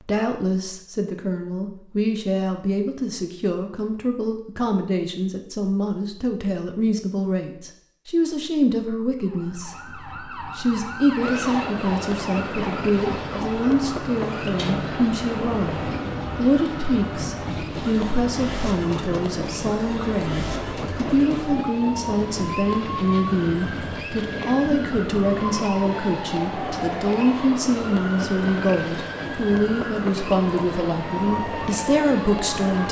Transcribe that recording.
"Doubtless," said the Colonel, "we shall be able to secure comfortable accommodations at some modest hotel at reasonable rates." She was ashamed of her wickedness. She was eager to sacrifice herself for the good of the once dear friend whom she had wronged. The wooded peaks, the impressive promontories of solemn gray, the beautiful green slants of bank and ravine, did all they could to reconcile Okochee to the delinquency of miserly gold. To relieve had responded with alacrity. "Is there a bookstore in